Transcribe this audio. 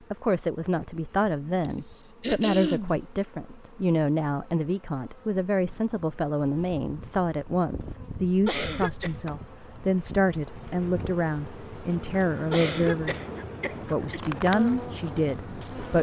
Of course, it was not to be thought of then, but matters are quite different, you know now, and the Vicomte, who was a very sensible fellow in the main, saw it at once. The youth crossed himself, then started and looked around, in terror of the observers. What was to be done, she did.